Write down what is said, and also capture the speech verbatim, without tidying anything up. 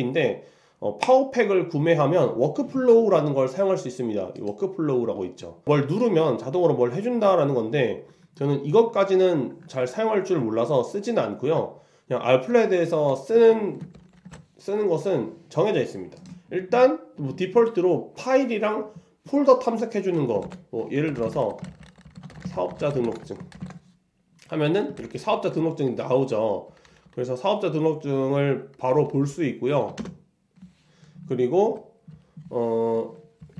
인데 어, 파워팩을 구매하면 워크플로우라는 걸 사용할 수 있습니다. 이 워크플로우라고 있죠. 뭘 누르면 자동으로 뭘 해준다라는 건데 저는 이것까지는 잘 사용할 줄 몰라서 쓰지는 않고요. 그냥 알플레드에서 쓰는 쓰는 것은 정해져 있습니다. 일단 뭐 디폴트로 파일이랑 폴더 탐색해주는 거, 뭐 예를 들어서 사업자 등록증 하면은 이렇게 사업자 등록증이 나오죠. 그래서 사업자 등록증을 바로 볼 수 있고요. 그리고 어